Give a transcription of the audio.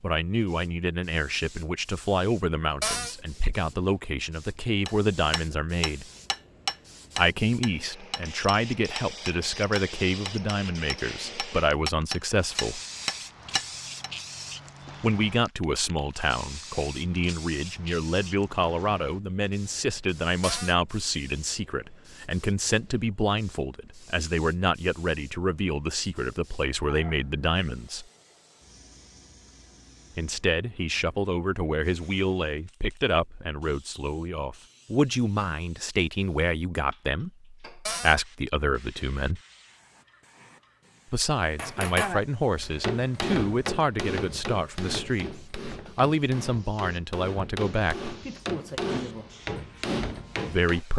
but I knew I needed an airship in which to fly over the mountains and pick out the location of the cave where the diamonds are made. I came east and tried to get help to discover the cave of the diamond makers, but I was unsuccessful. When we got to a small town called Indian Ridge near Leadville, Colorado, the men insisted that I must now proceed in secret and consent to be blindfolded, as they were not yet ready to reveal the secret of the place where they made the diamonds. Instead, he shuffled over to where his wheel lay, picked it up, and rode slowly off. "Would you mind stating where you got them?" asked the other of the two men. "Besides, I might frighten horses, and then, too, it's hard to get a good start from the street. I'll leave it in some barn until I want to go back." Very